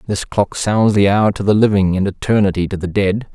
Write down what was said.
This clock sounds the hour to the living and eternity to the dead.